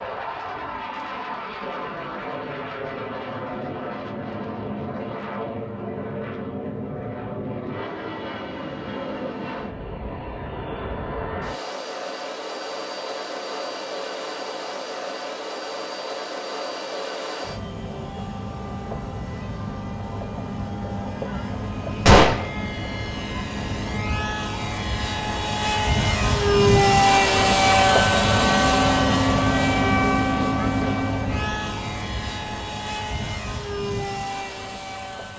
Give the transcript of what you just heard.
(no speech)